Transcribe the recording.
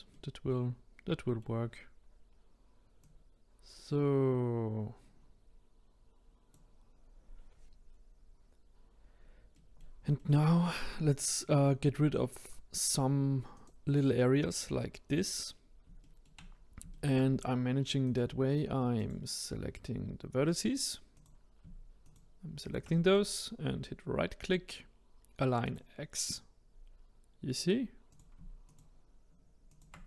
that will work. So and now let's get rid of some little areas like this, and I'm managing that way. I'm selecting the vertices, I'm selecting those and hit right click, align X. You see?